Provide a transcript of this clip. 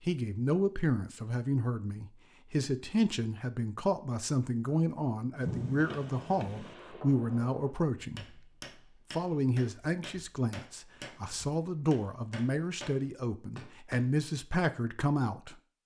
He gave no appearance of having heard me. His attention had been caught by something going on at the rear of the hall we were now approaching. Following his anxious glance, I saw the door of the mayor's study open and Mrs. Packard come out.